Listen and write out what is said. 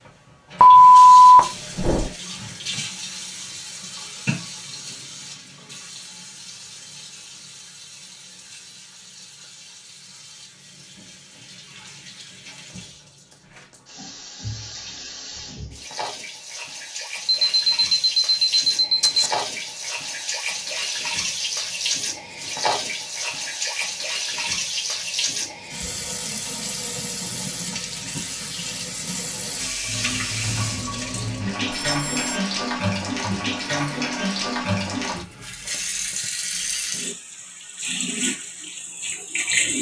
(no speech)